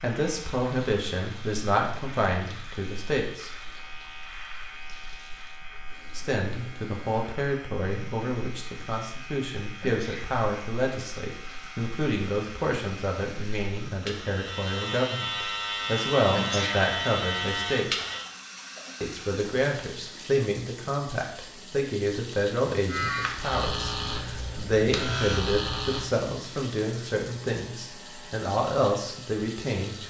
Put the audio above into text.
And this prohibition is not confined to the States. Extend to the whole territory over which the Constitution gives it power to legislate, including those portions of it remaining under territorial government, as well as that covered by States. States were the grantors. They made the compact. They gave the federal agent its powers. They inhibited themselves from doing certain things, and all else they retained